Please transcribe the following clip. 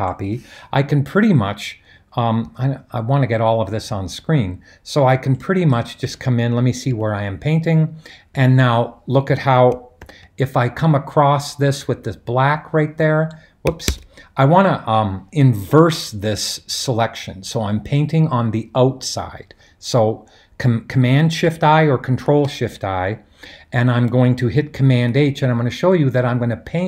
copy, I can pretty much, I want to get all of this on screen, so I can pretty much just come in, let me see where I am painting, and now look at how, if I come across this with this black right there, whoops, I want to inverse this selection. So I'm painting on the outside. So Command-Shift-I or Control-Shift-I, and I'm going to hit Command-H, and I'm going to show you that I'm going to paint